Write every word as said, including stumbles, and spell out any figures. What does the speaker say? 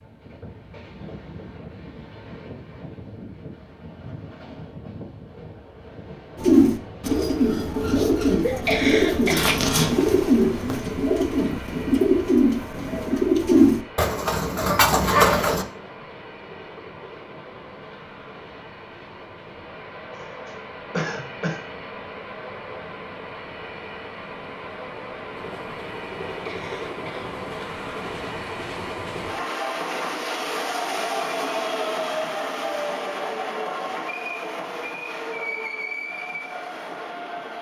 (no speech)